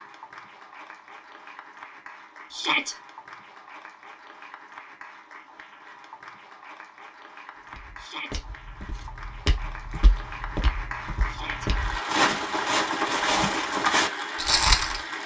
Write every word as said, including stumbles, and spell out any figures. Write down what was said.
Shit! Shit!